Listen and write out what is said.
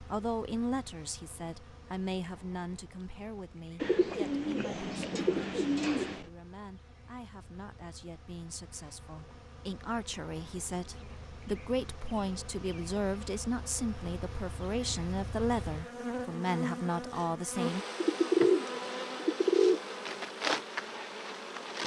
Although in letters, he said, I may have none to compare with me, yet in my consideration as a man, I have not as yet been successful. In archery, he said, the great point to be observed is not simply the perforation of the leather, for men have not all the same